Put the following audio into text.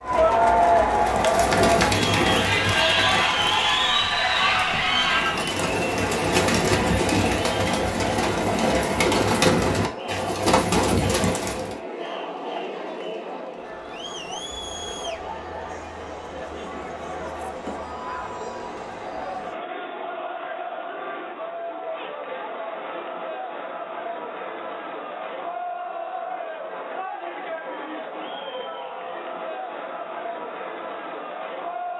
(no speech)